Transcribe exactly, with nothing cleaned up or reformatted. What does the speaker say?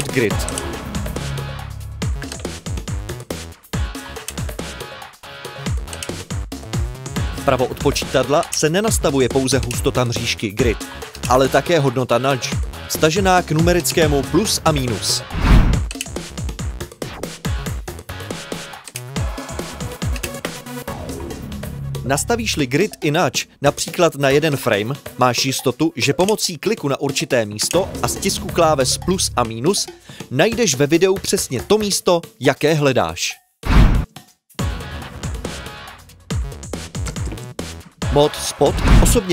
Great. Vpravo od počítadla se nenastavuje pouze hustota mřížky grid, ale také hodnota nudge, stažená k numerickému plus a mínus. Nastavíš-li grid i nudge například na jeden frame, máš jistotu, že pomocí kliku na určité místo a stisku kláves plus a minus najdeš ve videu přesně to místo, jaké hledáš. Mod Spot osobně